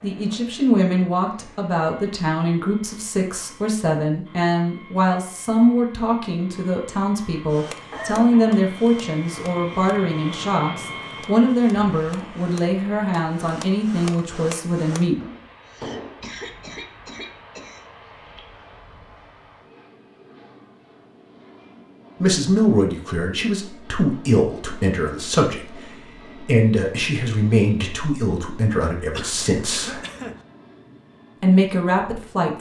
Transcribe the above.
The Egyptian women walked about the town in groups of 6 or 7, and while some were talking to the townspeople, telling them their fortunes or bartering in shops, one of their number would lay her hands on anything which was within reach. Mrs. Milroy declared she was too ill to enter on the subject, and she has remained too ill to enter on it ever since. And make a rapid flight